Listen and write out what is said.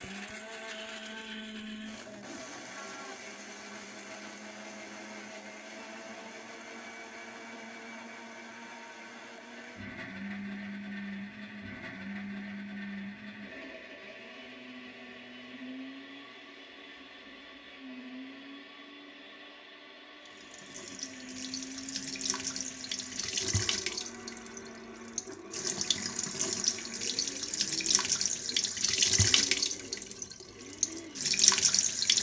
(no speech)